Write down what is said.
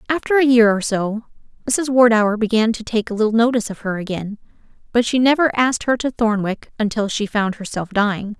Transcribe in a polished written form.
After a year or so, Mrs. Wardour began to take a little notice of her again, but she never asked her to Thornwick until she found herself dying.